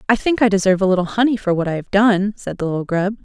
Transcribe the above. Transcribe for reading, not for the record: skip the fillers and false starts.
"I think I deserve a little honey for what I have done," said the little grub.